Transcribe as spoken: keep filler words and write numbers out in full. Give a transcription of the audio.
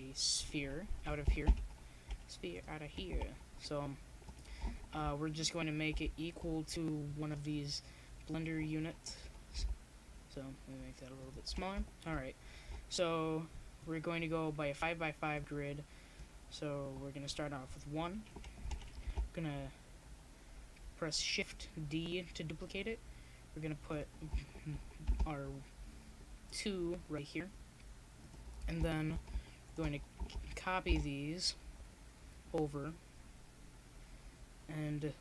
sphere out of here. Sphere out of here. So uh, we're just going to make it equal to one of these Blender units. So let me make that a little bit smaller. Alright, so we're going to go by a five by five grid. So we're going to start off with one. We're going to press Shift D to duplicate it. We're going to put our two right here. And then we're going to copy these over. And